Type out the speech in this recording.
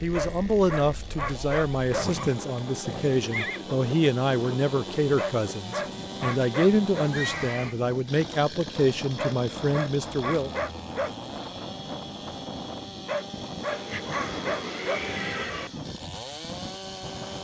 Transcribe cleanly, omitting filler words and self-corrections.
He was humble enough to desire my assistance on this occasion, though he and I were never cater cousins, and I gave him to understand that I would make application to my friend Mr. Wilk